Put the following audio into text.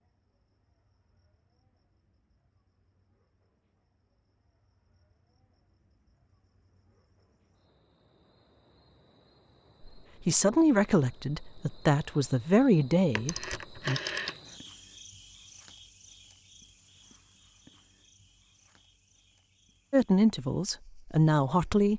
He suddenly recollected that that was the very day certain intervals, and now hotly,